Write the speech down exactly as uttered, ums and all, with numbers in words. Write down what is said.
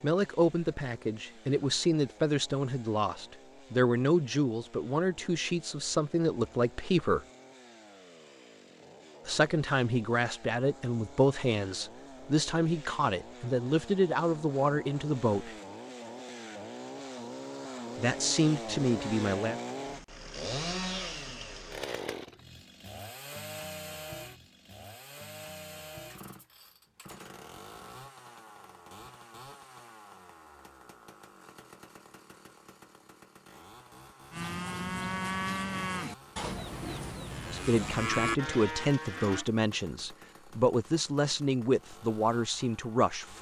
Melek opened the package, and it was seen that Featherstone had lost. There were no jewels, but one or two sheets of something that looked like paper. A second time he grasped at it, and with both hands. This time he caught it, and then lifted it out of the water into the boat. That seemed to me to be my last. It had contracted to a tenth of those dimensions, but with this lessening width, the water seemed to rush